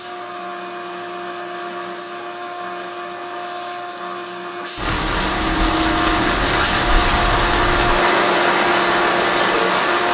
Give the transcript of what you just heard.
(no speech)